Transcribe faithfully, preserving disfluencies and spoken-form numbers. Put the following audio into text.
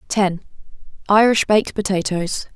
ten. Irish baked potatoes.